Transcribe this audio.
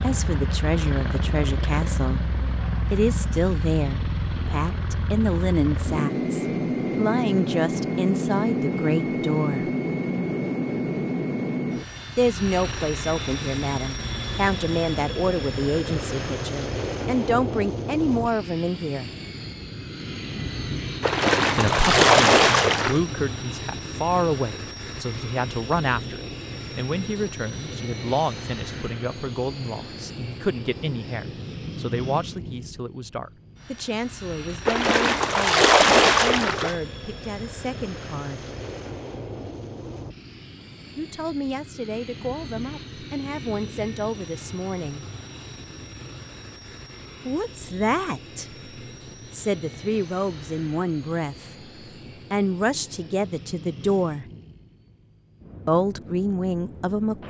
As for the treasure of the treasure castle, it is still there, packed in the linen sacks, lying just inside the great door. "There's no place open here, madam. Countermand that order with the agent's signature, and don't bring any more of them in here." In a puff of wind, he blew Curdken's hat far away, so that he had to run after it, and when he returned she had long finished putting up her golden locks, and he couldn't get any hair, so they watched the geese till it was dark. The Chancellor was then very tired when the bird picked out a second card. "You told me yesterday to call them up and have one sent over this morning." "What's that?" said the three rogues in one breath, and rushed together to the door. Old Green Wing of a